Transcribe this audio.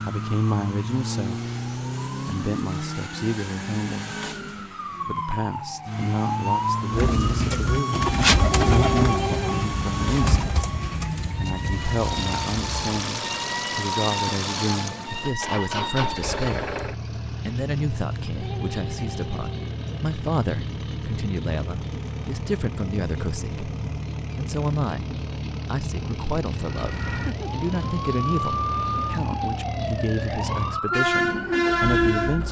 I became my original self, and bent my steps eagerly homeward. But the past had not lost the vividness of the vision. Not now, even for an instant, can I compel my understanding to regard it as a dream. At this I was in fresh despair, and then a new thought came, which I seized upon. "My father," continued Layelah, "is different from the other Kosekin, and so am I. I seek requital for love, and do not think it an evil." The account which he gave of his expedition, and of the events